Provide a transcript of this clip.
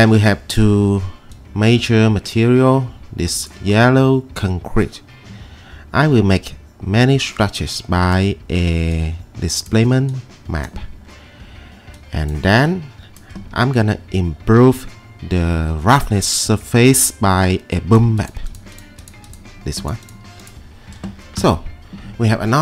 And we have two major material, this yellow concrete. I will make many structures by a displacement map, and then I'm gonna improve the roughness surface by a boom map, this one. So we have another